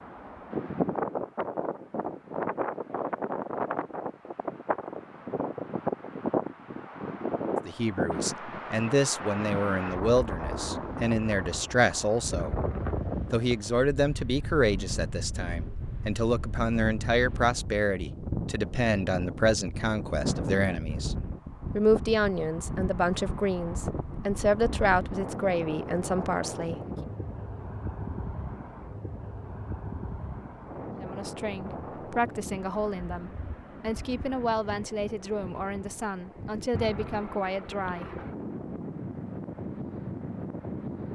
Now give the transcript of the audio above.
The Hebrews, and this when they were in the wilderness, and in their distress also. Though he exhorted them to be courageous at this time, and to look upon their entire prosperity, to depend on the present conquest of their enemies. Remove the onions and the bunch of greens, and serve the trout with its gravy and some parsley. Them on a string, practicing a hole in them, and keep in a well-ventilated room or in the sun until they become quite dry.